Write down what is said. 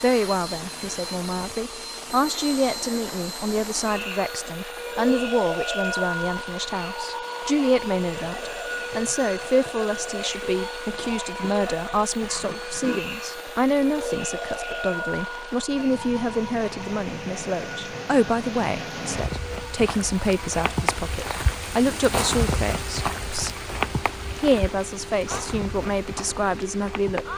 "Very well then," he said more mildly. "Ask Juliet to meet me on the other side of Rexton, under the wall which runs around the unfinished house." Juliet made no doubt, and so, fearful lest he should be accused of the murder, asked me to stop the proceedings. "I know nothing," said Cuthbert doggedly, "not even if you have inherited the money of Miss Loach." "Oh, by the way," he said, taking some papers out of his pocket, "I looked up the Shawcrates." Here Basil's face assumed what may be described as an ugly look.